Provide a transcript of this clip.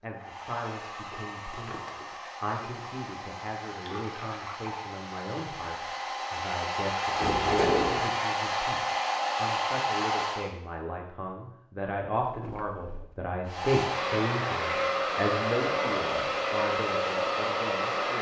As the silence became tense, I conceded to hazard a little conversation on my own part, as I guessed that there were conditions of peace. On such a little thing my life hung, that I often marveled that I escaped so easily, as no fear or ability